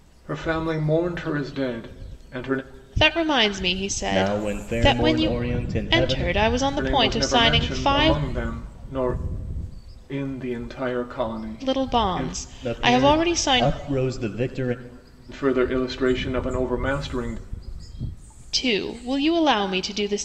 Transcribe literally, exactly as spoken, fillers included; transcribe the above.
Her family mourned her as dead, and her... That reminds me, he said, now, when that when you entered, heaven, I was on the point of signing five... among them, nor in the entire colony. Little bonds. I have already signed... Up rose the victor... Further illustration of an overmastering... Two. Will you allow me to do this